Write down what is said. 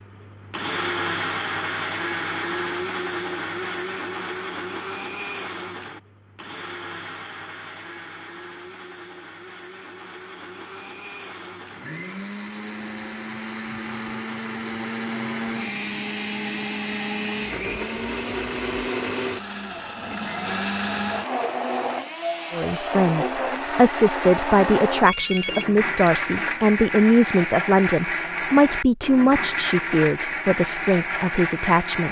Friend, assisted by the attractions of Miss Darcy and the amusements of London, might be too much, she feared, for the strength of his attachment.